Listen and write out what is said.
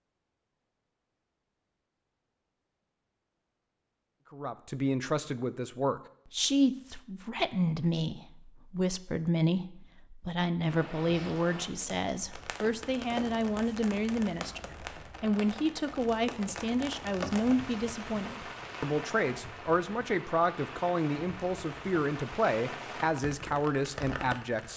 Corrupt to be entrusted with this work. She threatened me, whispered Minnie, but I never believe a word she says. First they had it I wanted to marry the minister, and when he took a wife in Standish, I was known to be disappointed. Traits are as much a product of calling the impulse of fear into play as is cowardice and abject